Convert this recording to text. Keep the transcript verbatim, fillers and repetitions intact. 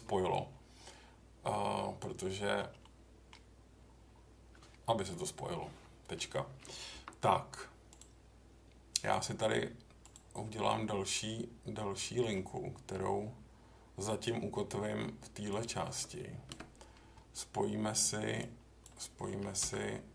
spojilo. Uh, protože aby se to spojilo. Tečka. Tak. Já si tady udělám další, další linku, kterou zatím ukotvím v téhle části. Spojíme si, spojíme si